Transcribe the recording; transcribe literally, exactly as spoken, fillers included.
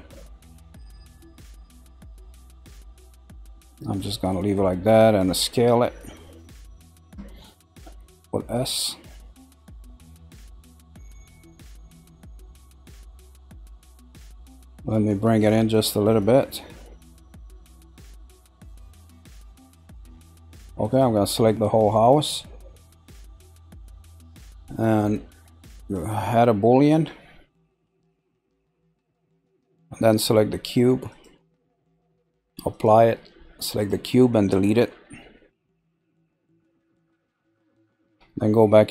I'm just gonna leave it like that and scale it with S. Let me bring it in just a little bit. Okay, I'm going to select the whole house and add a boolean, then select the cube, apply it, select the cube and delete it, then go back